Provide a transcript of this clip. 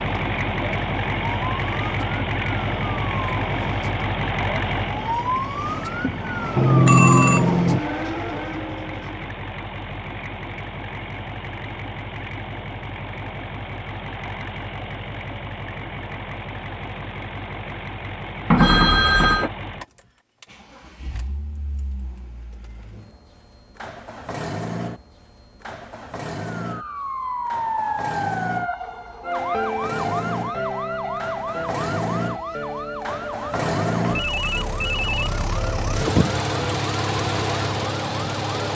(no speech)